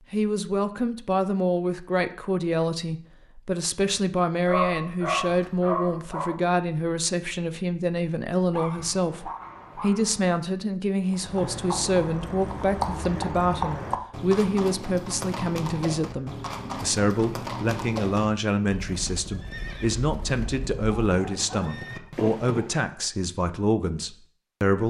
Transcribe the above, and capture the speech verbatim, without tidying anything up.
He was welcomed by them all with great cordiality, but especially by Marianne, who showed more warmth of regard in her reception of him than even Eleanor herself. He dismounted, and giving his horse to his servant, walked back with them to Barton, whither he was purposely coming to visit them. A cerebral, lacking a large alimentary system, is not tempted to overload his stomach, or overtax his vital organs. Cerebral